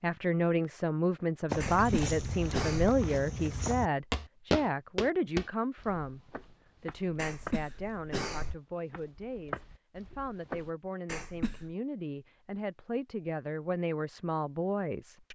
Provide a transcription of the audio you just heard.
After noting some movements of the body that seemed familiar, he said, "Jack, where did you come from?" The two men sat down and talked of boyhood days, and found that they were born in the same community and had played together when they were small boys.